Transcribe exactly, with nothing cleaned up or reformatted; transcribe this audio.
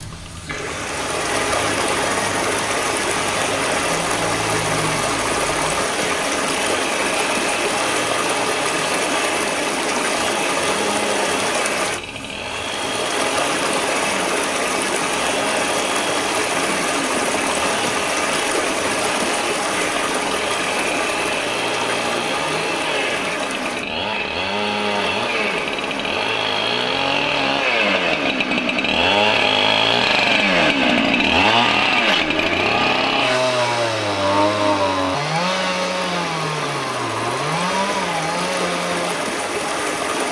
(no speech)